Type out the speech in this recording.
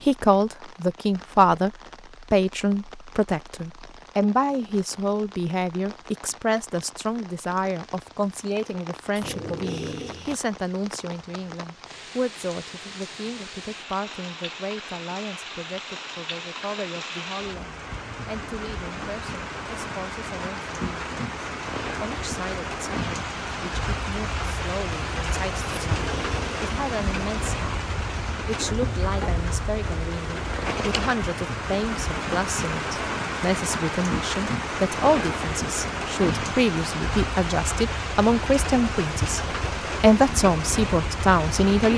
he called the king father, patron, protector, and by his whole behavior expressed a strong desire of conciliating the friendship of England. He sent a nuncio into England, who exhorted the king to take part in the great alliance projected for the recovery of the Holy Land, and to lead in person his forces against the Indians. On each side of its empire, which it moved slowly from side to side, it had an immense sky, which looked like an spherical window, with hundreds of panes of glass in it, necessary condition that all differences should previously be adjusted among Christian princes, and that some seaport towns in Italy